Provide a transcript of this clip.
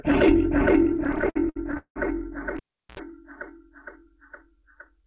(no speech)